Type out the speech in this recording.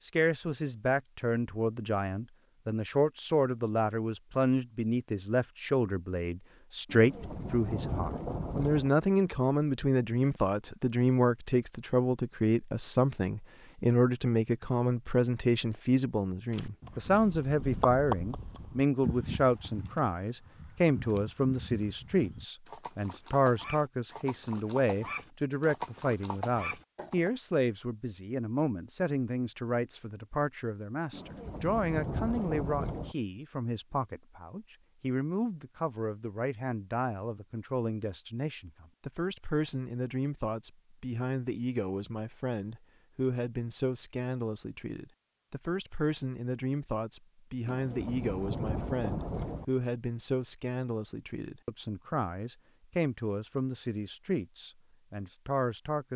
Scarce was his back turned toward the giant than the short sword of the latter was plunged beneath his left shoulder blade, straight through his heart. When there is nothing in common between the dream thoughts, the dream work takes the trouble to create a something in order to make a common presentation feasible in the dream. The sounds of heavy firing, mingled with shouts and cries, came to us from the city's streets, and Tars Tarkas hastened away to direct the fighting without. Here slaves were busy in a moment setting things to rights for the departure of their master. Drawing a cunningly wrought key from his pocket pouch, he removed the cover of the right-hand dial of the controlling destination compass. The first person in the dream thoughts behind the ego was my friend, who had been so scandalously treated. The first person in the dream thoughts behind the ego was my friend, who had been so scandalously treated. Shouts and cries came to us from the city's streets, and Tars Tarkas